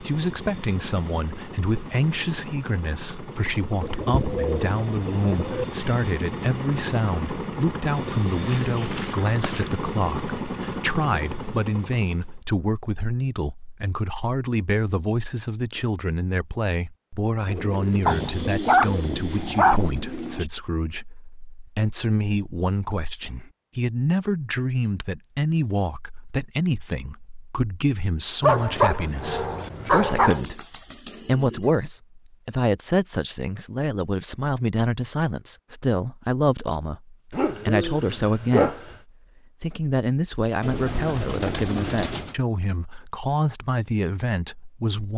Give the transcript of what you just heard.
She was expecting someone, and with anxious eagerness, for she walked up and down the room, started at every sound, looked out from the window, glanced at the clock, tried, but in vain, to work with her needle, and could hardly bear the voices of the children in their play. "Before I draw nearer to that stone to which you point," said Scrooge, "answer me one question." He had never dreamed that any walk, that anything, could give him so much happiness. Of course I couldn't. And what's worse, if I had said such things, Layla would have smiled me down into silence. Still, I loved Alma, and I told her so again, thinking that in this way I might repel her without giving offense. Show him, caused by the event, was